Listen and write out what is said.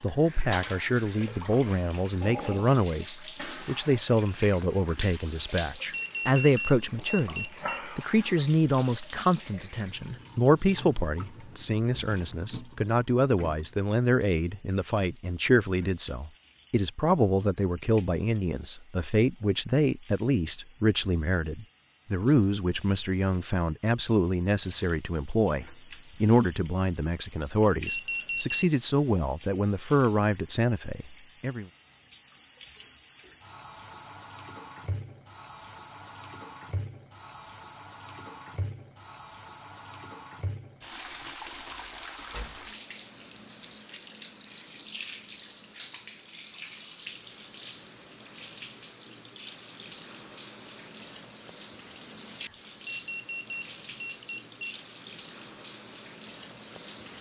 The whole pack are sure to lead the bolder animals and make for the runaways, which they seldom fail to overtake and dispatch. As they approach maturity, the creatures need almost constant attention. The more peaceful party, seeing this earnestness, could not do otherwise than lend their aid in the fight, and cheerfully did so. It is probable that they were killed by Indians, a fate which they, at least, richly merited. The ruse which Mr. Young found absolutely necessary to employ, in order to blind the Mexican authorities, succeeded so well that when the fur arrived at Santa Fe, everyone...